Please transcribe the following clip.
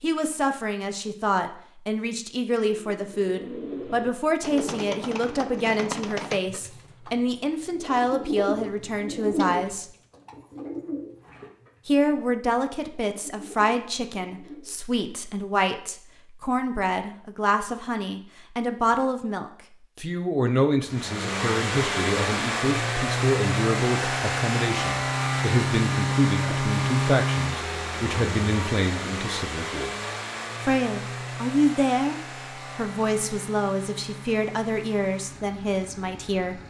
He was suffering, as she thought, and reached eagerly for the food. But before tasting it, he looked up again into her face, and the infantile appeal had returned to his eyes. Here were delicate bits of fried chicken, sweet and white, cornbread, a glass of honey, and a bottle of milk. Few or no instances occur in history of an equal, peaceful, and durable accommodation that has been concluded between two factions which had been inflamed into civil war. Freya, are you there? Her voice was low, as if she feared other ears than his might hear.